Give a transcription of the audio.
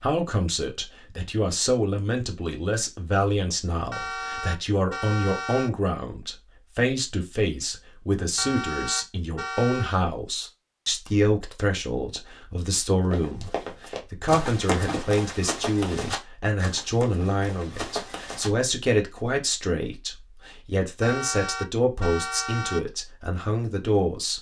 How comes it that you are so lamentably less valiant now, that you are on your own ground, face to face with the suitors in your own house? The oak threshold of the storeroom. The carpenter had planed this jewelry and had drawn a line on it, so as to get it quite straight. He had then set the doorposts into it and hung the doors.